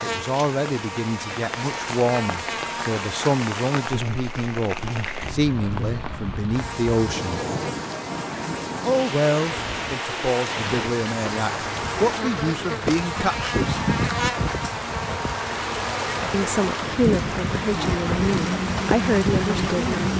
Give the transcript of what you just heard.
It was already beginning to get much warmer, though the sun was only just peeping up, seemingly from beneath the ocean. "Oh well," interposed the bibliomaniac, "what's the use of being captious?" Being somewhat keener comprehension than I knew, I heard and understood now.